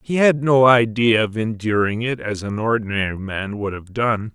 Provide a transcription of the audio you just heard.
He had no idea of enduring it as an ordinary man would have done.